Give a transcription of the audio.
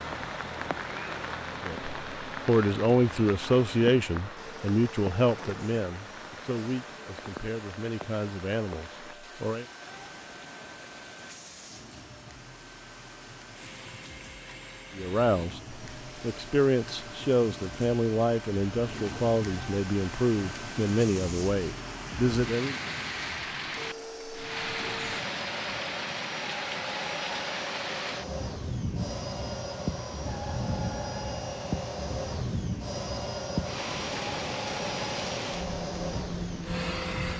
For it is only through association and mutual help that men, so weak as compared with many kinds of animals, are able to be aroused. Experience shows that family life and industrial qualities may be improved in many other ways. Visit any